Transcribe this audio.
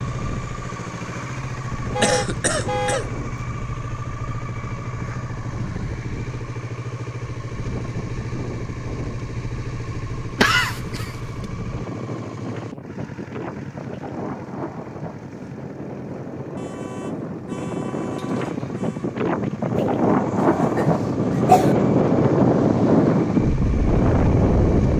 (no speech)